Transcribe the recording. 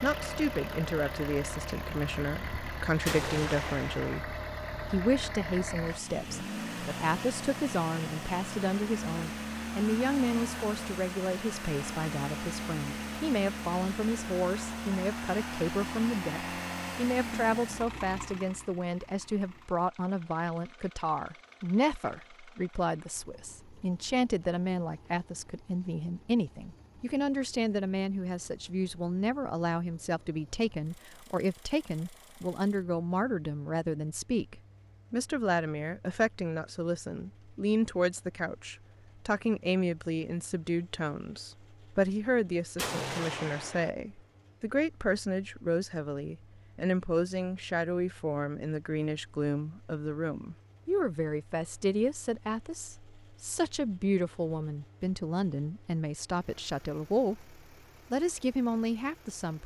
Not stupid, interrupted the assistant commissioner, contradicting deferentially. He wished to hasten their steps, but Athos took his arm and passed it under his own, and the young man was forced to regulate his pace by that of his friend. He may have fallen from his horse, he may have cut a caper from the deck, he may have traveled so fast against the wind as to have brought on a violent catarrh. Never, replied the Swiss, enchanted that a man like Athos could envy him anything. You can understand that a man who has such views will never allow himself to be taken, or if taken, will undergo martyrdom rather than speak. Mr. Vladimir, affecting not to listen, leaned towards the couch, talking amiably in subdued tones. But he heard the assistant commissioner say, the great personage rose heavily, an imposing, shadowy form in the greenish gloom of the room. You are very fastidious, said Athos. Such a beautiful woman, been to London, and may stop at Châtellerault. Let us give him only half the sum